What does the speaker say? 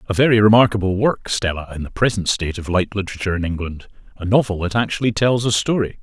A very remarkable work, Stella, in the present state of light literature in England. A novel that actually tells a story.